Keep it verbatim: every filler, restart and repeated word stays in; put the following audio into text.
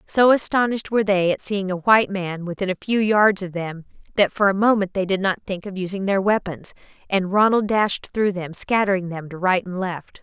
So astonished were they at seeing a white man within a few yards of them that for a moment they did not think of using their weapons, and Ronald dashed through them, scattering them to right and left.